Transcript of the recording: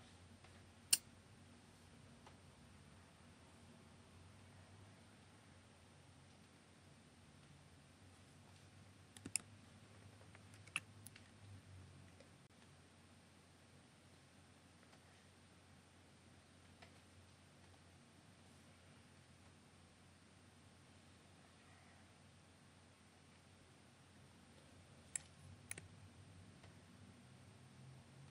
(no speech)